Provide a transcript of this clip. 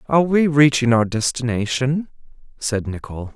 "Are we reaching our destination?" said Nicole.